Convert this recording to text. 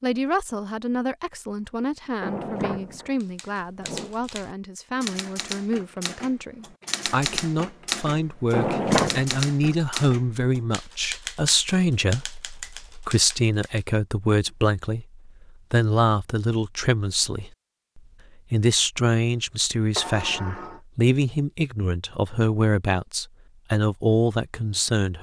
Lady Russell had another excellent one at hand for being extremely glad that Sir Walter and his family were to remove from the country. I cannot find work, and I need a home very much. A stranger? Christina echoed the words blankly, then laughed a little tremulously, in this strange, mysterious fashion, leaving him ignorant of her whereabouts and of all that concerned her.